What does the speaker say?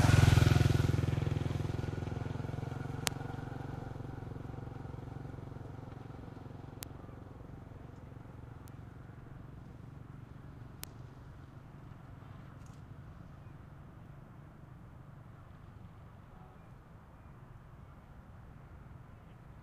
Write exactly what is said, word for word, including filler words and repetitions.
(no speech)